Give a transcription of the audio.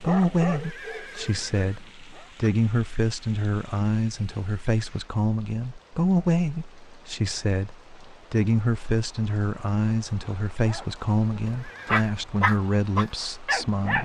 "Go away," she said, digging her fist into her eyes until her face was calm again. "Go away," she said, digging her fist into her eyes until her face was calm again, flashed when her red lips smiled.